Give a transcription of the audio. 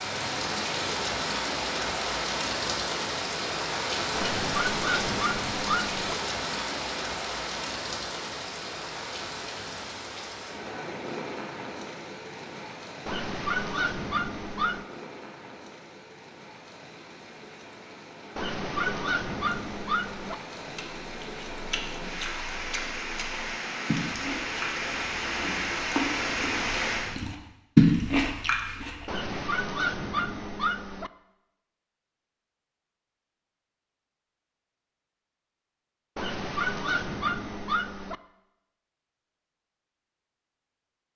(no speech)